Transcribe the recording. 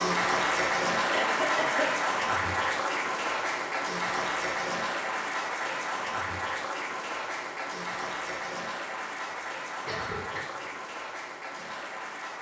(no speech)